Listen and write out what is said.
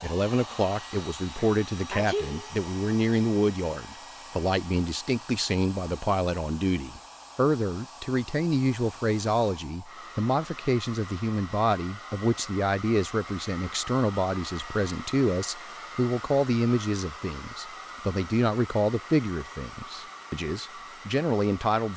At 11 o'clock, it was reported to the captain that we were nearing the wood yard, the light being distinctly seen by the pilot on duty. Further, to retain the usual phraseology, the modifications of the human body, of which the ideas represent external bodies as present to us, we will call the images of things, though they do not recall the figure of things. Images, generally entitled